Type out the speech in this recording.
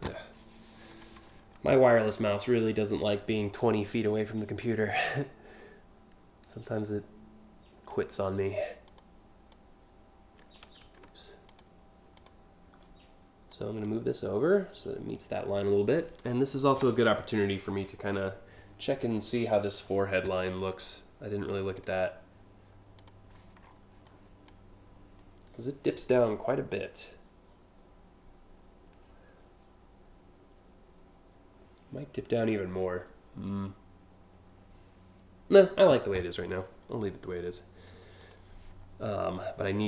My wireless mouse really doesn't like being 20 feet away from the computer. Sometimes it quits on me. Oops. So I'm going to move this over so that it meets that line a little bit. And this is also a good opportunity for me to kind of check and see how this forehead line looks. I didn't really look at that, because it dips down quite a bit. Might dip down even more. No, I like the way it is right now. I'll leave it the way it is. But I need